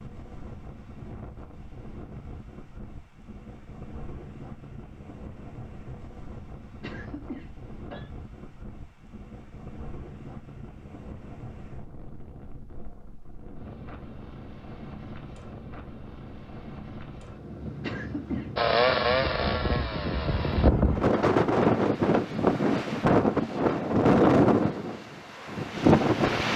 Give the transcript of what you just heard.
(no speech)